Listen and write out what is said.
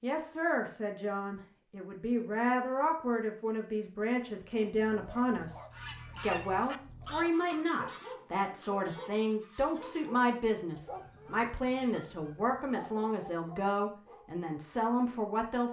"Yes, sir," said John. "It would be rather awkward if one of these branches came down upon us." "Get well, or he might not. That sort of thing don't suit my business. My plan is to work 'em as long as they'll go, and then sell 'em for what they'll